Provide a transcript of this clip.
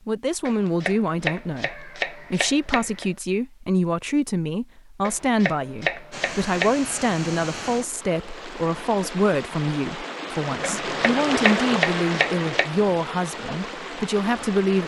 What this woman will do, I don't know. If she persecutes you, and you are true to me, I'll stand by you. But I won't stand another false step or a false word from you, for once. You won't indeed believe ill of your husband, but you'll have to believe